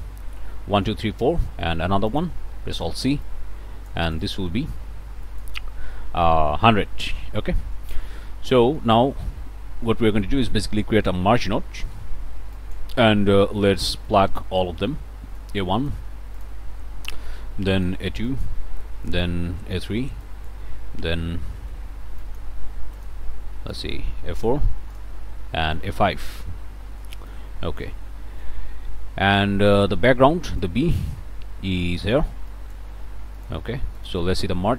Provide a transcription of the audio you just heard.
1 2 3 4 and another one, press Alt C, and this will be 100. Okay, so now what we're going to do is basically create a merge node, and let's plug all of them, A1, then A2, then A3, then let's see, A4 and A5. okay, and the background, the B is here. Okay, so let's see the merge.